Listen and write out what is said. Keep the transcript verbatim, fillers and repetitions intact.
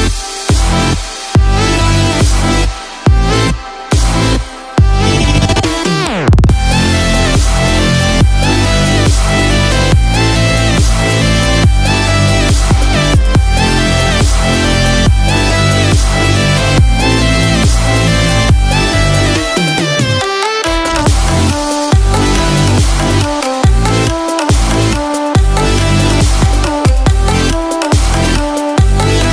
(no speech)